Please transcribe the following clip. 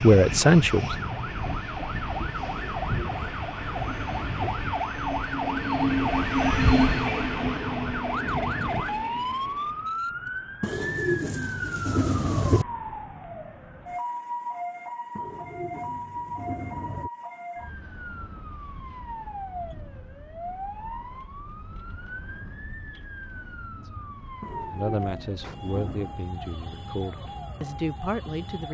We're at Sancho's. And other matters worthy of being duly recorded. Is due partly to the